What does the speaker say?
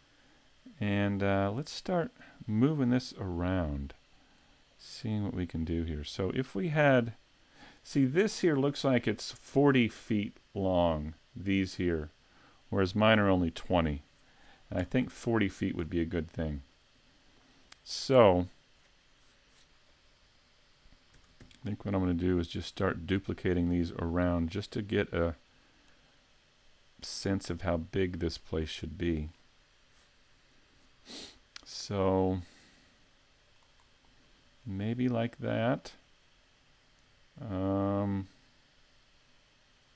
And let's start moving this around, seeing what we can do here. So if we had, see, this here looks like it's 40 feet long, these here, whereas mine are only 20. And I think 40 feet would be a good thing. So I think what I'm going to do is just start duplicating these around just to get a sense of how big this place should be. So maybe like that.